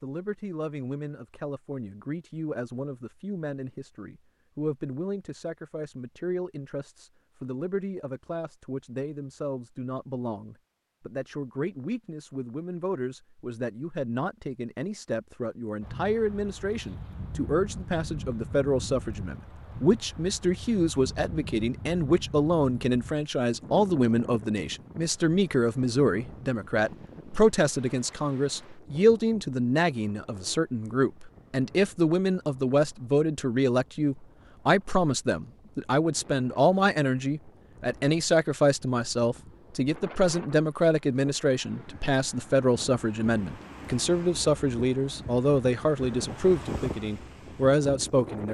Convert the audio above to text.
The liberty-loving women of California greet you as one of the few men in history who have been willing to sacrifice material interests for the liberty of a class to which they themselves do not belong, but that your great weakness with women voters was that you had not taken any step throughout your entire administration to urge the passage of the federal suffrage amendment, which Mr. Hughes was advocating and which alone can enfranchise all the women of the nation. Mr. Meeker of Missouri, Democrat, protested against Congress, yielding to the nagging of a certain group. And if the women of the West voted to re-elect you, I promised them that I would spend all my energy, at any sacrifice to myself, to get the present Democratic administration to pass the federal suffrage amendment. Conservative suffrage leaders, although they heartily disapproved of picketing, were as outspoken in their